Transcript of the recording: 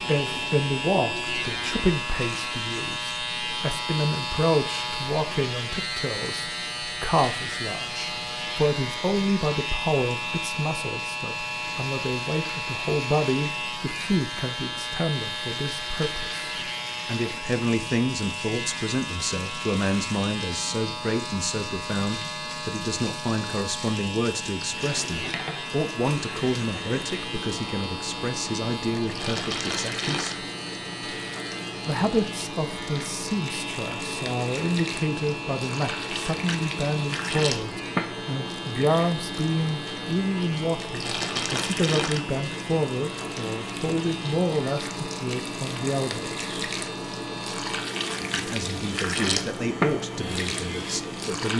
If in the walk the tripping pace be used, as in an approach to walking on tiptoes, the calf is large, for it is only by the power of its muscles that, under the weight of the whole body, the feet can be extended for this purpose. And if heavenly things and thoughts present themselves to a man's mind as so great and so profound that he does not find corresponding words to express them, ought one to call him a heretic because he cannot express his idea with perfect exactness? The habits of the seamstress are indicated by the neck suddenly bending forward, and the arms being, even in walking, considerably bent forward or folded more or less upward on the elbows. As indeed they do, that they ought to believe in this, but the